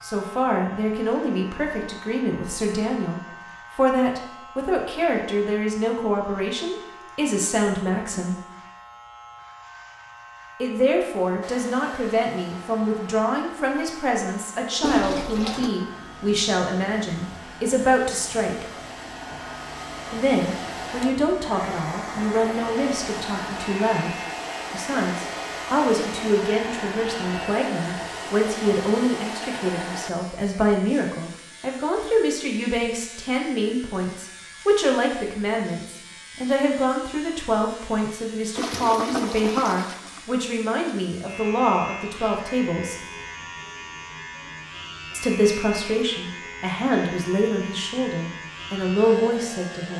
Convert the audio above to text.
So far, there can only be perfect agreement with Sir Daniel, for that, without character there is no cooperation, is a sound maxim. It therefore does not prevent me from withdrawing from his presence a child whom he, we shall imagine, is about to strike. Then, when you don't talk at all, you run no risk of talking too loud. Besides, how was he to again traverse the quagmire, whence he had only extricated himself as by a miracle? I have gone through Mr. Ewbank's 10 main points, which are like the commandments, and I have gone through the 12 points of Mr. Collins and Behar, which remind me of the law of the 12 tables. Midst of this prostration, a hand was laid on his shoulder, and a low voice said to him,